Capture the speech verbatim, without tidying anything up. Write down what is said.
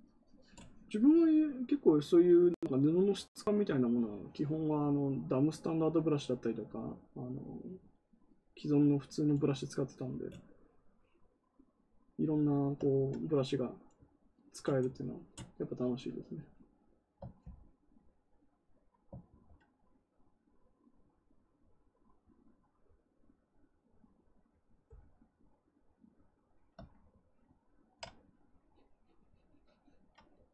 自分は結構そういうなんか布の質感みたいなものは、基本はあのダムスタンダードブラシだったりとか、あの既存の普通のブラシ使ってたんで、いろんなこうブラシが使えるっていうのはやっぱ楽しいですね。